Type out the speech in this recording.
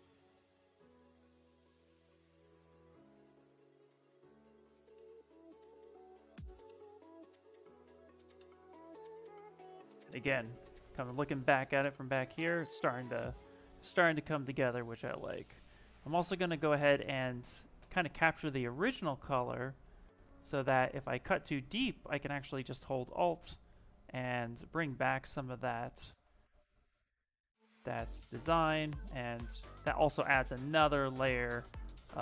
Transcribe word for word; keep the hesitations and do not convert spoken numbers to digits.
Again, kind of looking back at it from back here, it's starting to starting to come together, which I like. I'm also going to go ahead and kind of capture the original color so that if I cut too deep, I can actually just hold Alt and bring back some of that that design, and that also adds another layer